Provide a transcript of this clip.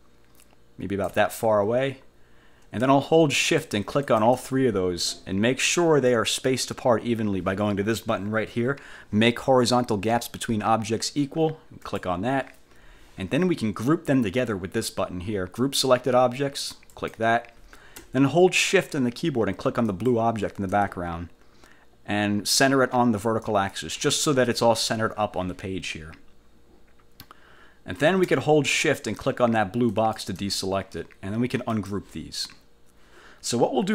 maybe about that far away. And then I'll hold Shift and click on all 3 of those and make sure they are spaced apart evenly by going to this button right here, make horizontal gaps between objects equal, click on that. And then we can group them together with this button here, group selected objects, click that. Then hold Shift on the keyboard and click on the blue object in the background and center it on the vertical axis, just so that it's all centered up on the page here. And then we could hold Shift and click on that blue box to deselect it, and then we can ungroup these. So what we'll do